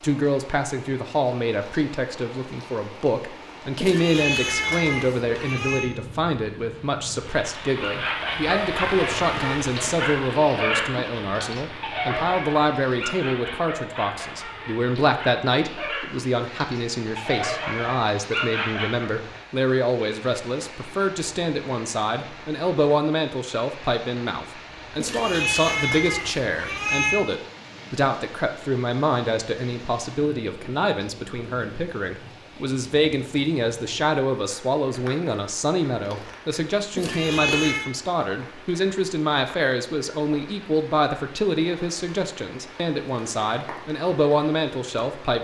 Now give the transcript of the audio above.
Two girls passing through the hall made a pretext of looking for a book, and came in and exclaimed over their inability to find it with much suppressed giggling. We added a couple of shotguns and several revolvers to my own arsenal, and piled the library table with cartridge boxes. You were in black that night. It was the unhappiness in your face and your eyes that made me remember. Larry, always restless, preferred to stand at one side, an elbow on the mantel shelf, pipe in mouth. And Stoddard sought the biggest chair, and filled it. The doubt that crept through my mind as to any possibility of connivance between her and Pickering was as vague and fleeting as the shadow of a swallow's wing on a sunny meadow. The suggestion came, I believe, from Stoddard, whose interest in my affairs was only equaled by the fertility of his suggestions. And at one side, an elbow on the mantel shelf, pipe